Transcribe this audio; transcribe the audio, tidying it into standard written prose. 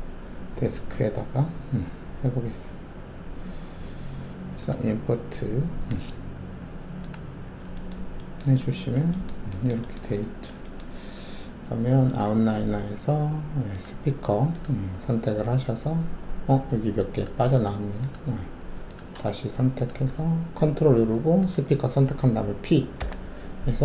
데스크에다가 해보겠습니다. 그래서 임포트 해주시면 이렇게 돼 있죠. 그러면 아웃라이너에서 스피커 선택을 하셔서 여기 몇 개 빠져나왔네요. 다시 선택해서 컨트롤 누르고 스피커 선택한 다음에 P